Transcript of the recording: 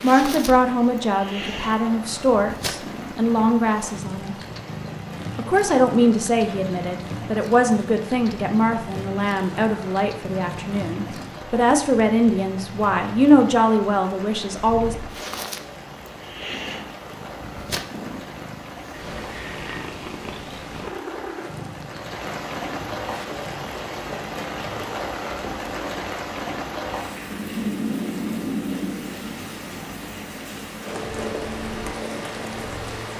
Martha brought home a jug with a pattern of storks and long grasses on it. Of course, I don't mean to say, he admitted, that it wasn't a good thing to get Martha and the lamb out of the light for the afternoon. But as for Red Indians, why, you know jolly well the wish is always...